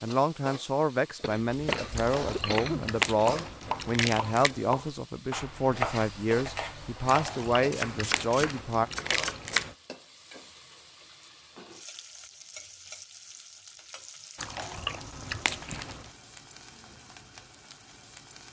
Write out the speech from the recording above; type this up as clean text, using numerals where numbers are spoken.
and long time sore vexed by many a peril at home and abroad, when he had held the office of a bishop 45 years, he passed away and with joy departed.